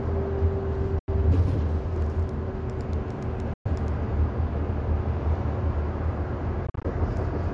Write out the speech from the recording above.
(no speech)